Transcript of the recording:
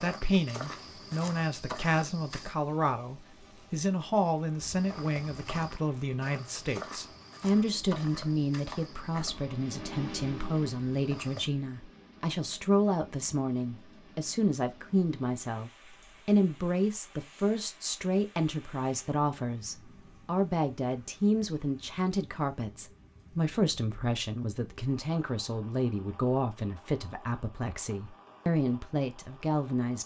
That painting, known as the Chasm of the Colorado, is in a hall in the Senate wing of the Capitol of the United States. I understood him to mean that he had prospered in his attempt to impose on Lady Georgina. I shall stroll out this morning, as soon as I've cleaned myself, and embrace the first stray enterprise that offers. Our Baghdad teems with enchanted carpets. My first impression was that the cantankerous old lady would go off in a fit of apoplexy. Aryan plate of galvanized